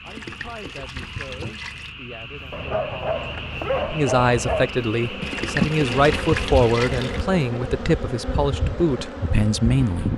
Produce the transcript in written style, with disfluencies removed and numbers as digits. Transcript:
I'm surprised at you, sir, he added after a pause. His eyes affectedly, sending his right foot forward and playing with the tip of his polished boot. Depends mainly